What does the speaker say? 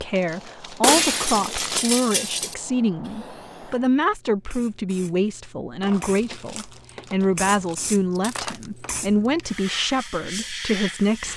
care, all the crops flourished exceedingly. But the master proved to be wasteful and ungrateful, and Rubezahl soon left him, and went to be shepherd to his next